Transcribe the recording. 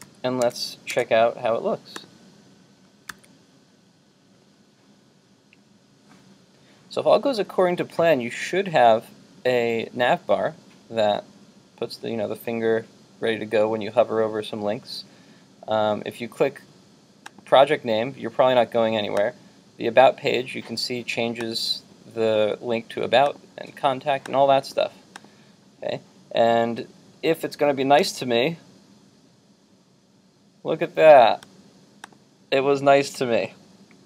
and let's check out how it looks. So if all goes according to plan, you should have a nav bar that puts the, the finger ready to go when you hover over some links. If you click project name, you're probably not going anywhere. The about page, you can see, changes the link to about and contact and all that stuff. Okay, and if it's going to be nice to me, look at that. It was nice to me.